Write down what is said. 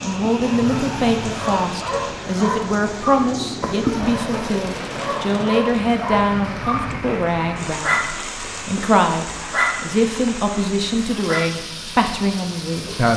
holding the little paper fast, as if it were a promise yet to be fulfilled. Jo laid her head down on a comfortable rag bag and cried, as if in opposition to the rain pattering on the roof.